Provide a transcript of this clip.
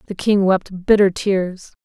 The king wept bitter tears.